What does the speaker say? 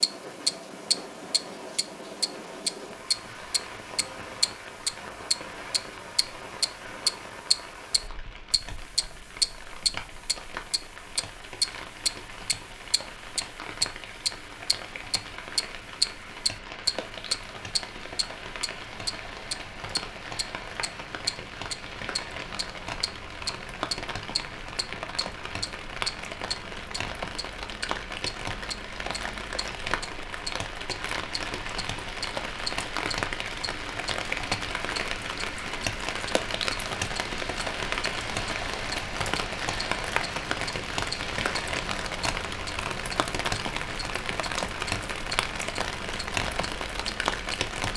(no speech)